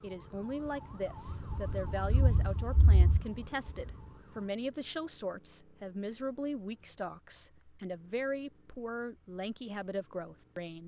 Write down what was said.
It is only like this that their value as outdoor plants can be tested, for many of the show sorts have miserably weak stalks and a very poor, lanky habit of growth.